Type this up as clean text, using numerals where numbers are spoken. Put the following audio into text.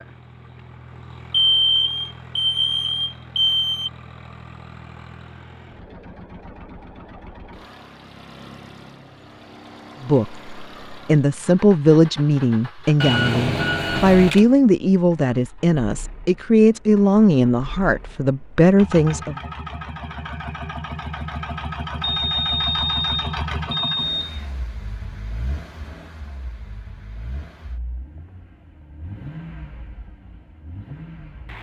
Book in the simple village meeting in Galilee. By revealing the evil that is in us, it creates a longing in the heart for the better things of